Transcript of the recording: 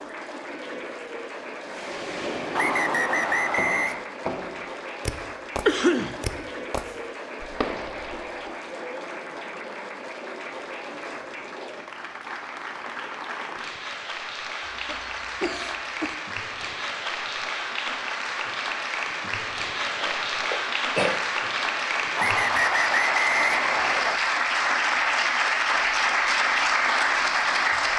(no speech)